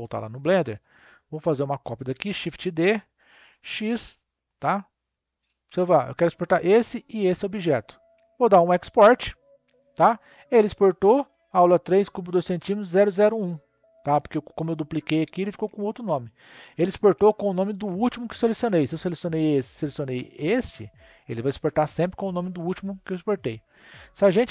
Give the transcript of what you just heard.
voltar lá no Blender, vou fazer uma cópia daqui, Shift D, X, tá? Eu quero exportar esse e esse objeto. Vou dar um export, tá? Ele exportou aula 3, cubo 2 cm, 001, tá? Porque como eu dupliquei aqui, ele ficou com outro nome. Ele exportou com o nome do último que selecionei. Se eu selecionei esse, ele vai exportar sempre com o nome do último que eu exportei. Se a gente